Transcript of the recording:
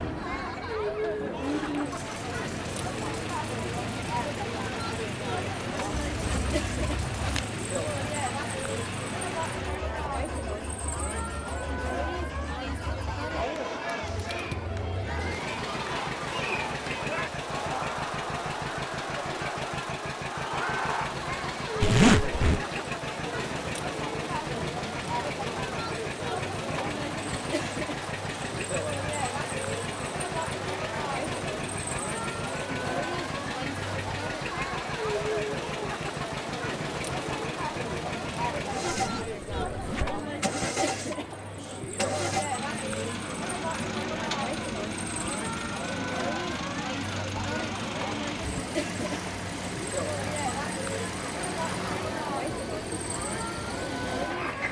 (no speech)